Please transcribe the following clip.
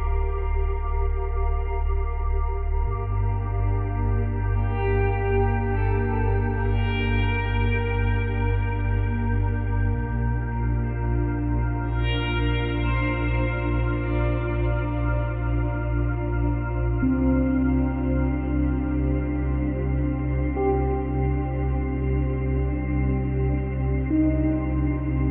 (no speech)